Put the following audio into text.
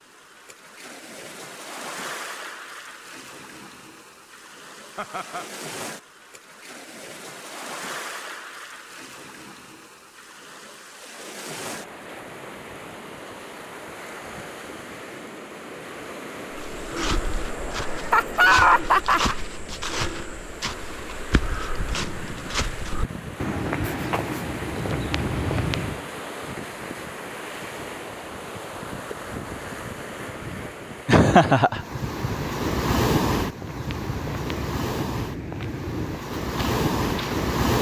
(no speech)